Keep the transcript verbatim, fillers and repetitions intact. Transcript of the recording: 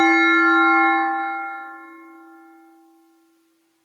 (no speech)